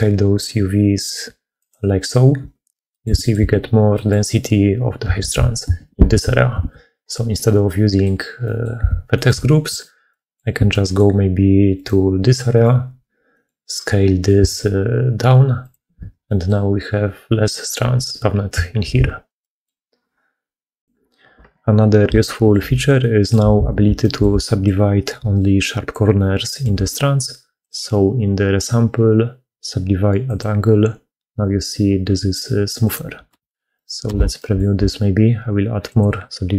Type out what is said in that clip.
rotate those UVs like so, you see we get more density of the haze strands in this area. So instead of using vertex groups, I can just go maybe to this area, scale this down, and now we have less strands spawned in here. Another useful feature is now ability to subdivide only sharp corners in the strands. So in the resample, subdivide at angle, now you see this is smoother. So let's preview this maybe. I will add more subdivision.